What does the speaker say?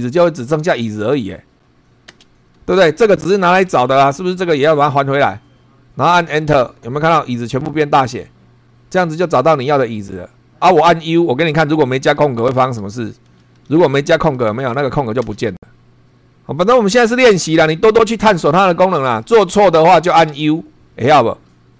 就会只剩下椅子而已，对不对？这个只是拿来找的啦，是不是？这个也要把它还回来，然后按 Enter， 有没有看到椅子全部变大写？这样子就找到你要的椅子了。啊，我按 U， 我给你看，如果没加空格会发生什么事？如果没加空格，有没有那个空格就不见了。好，反正我们现在是练习啦，你多多去探索它的功能啦。做错的话就按 U， 会晓不？